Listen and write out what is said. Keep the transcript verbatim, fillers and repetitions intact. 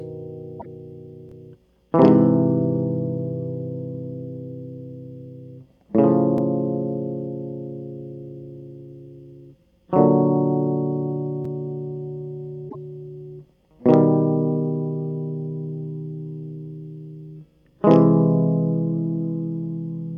(no speech)